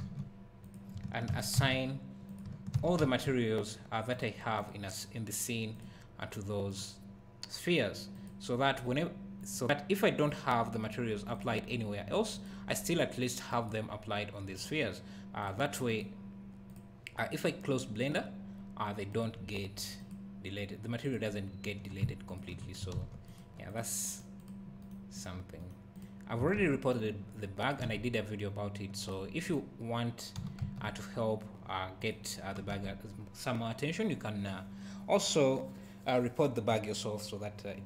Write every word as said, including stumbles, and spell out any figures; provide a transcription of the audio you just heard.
and assign all the materials uh, that I have in a, in the scene uh, to those spheres, so that whenever so that if I don't have the materials applied anywhere else, I still at least have them applied on these spheres. Uh, that way, uh, if I close Blender, uh, they don't get deleted. The material doesn't get deleted completely. So yeah, that's something. I've already reported the bug and I did a video about it. So if you want uh, to help uh, get uh, the bug some more attention, you can uh, also uh, report the bug yourself, so that uh,